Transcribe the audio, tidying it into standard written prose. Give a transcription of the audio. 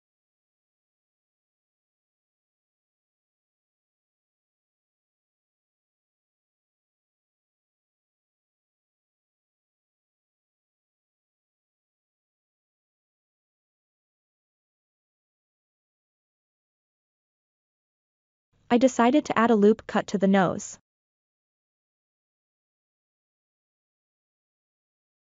I decided to add a loop cut to the nose.